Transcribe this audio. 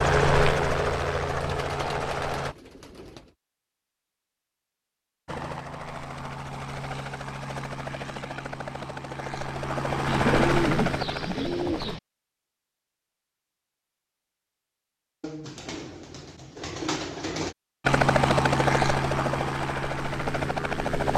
(no speech)